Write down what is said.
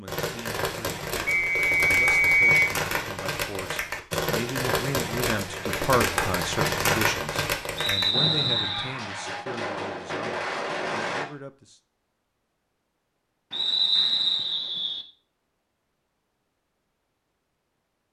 Maybe an agreement with them to depart on certain conditions. And when they have obtained the security they desire, they delivered up this.